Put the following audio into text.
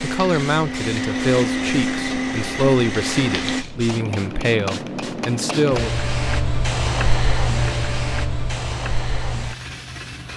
The color mounted into Phil's cheeks and slowly receded, leaving him pale, and still